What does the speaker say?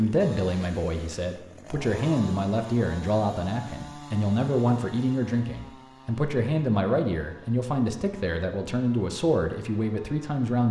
"I'm dead, Billy, my boy," he said. "Put your hand in my left ear and draw out the napkin, and you'll never want for eating or drinking. And put your hand in my right ear, and you'll find a stick there that will turn into a sword if you wave it 3 times round